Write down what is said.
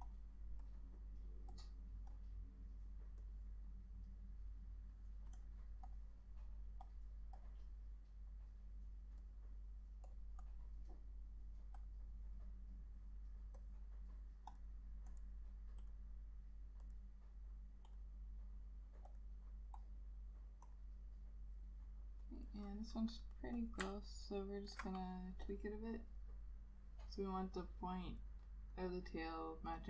And this one's pretty close, so we're just gonna tweak it a bit. So we want the point of the tail matching